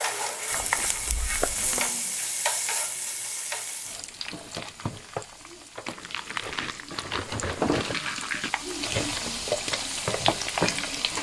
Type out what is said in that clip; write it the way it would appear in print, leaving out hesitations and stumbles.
(no speech)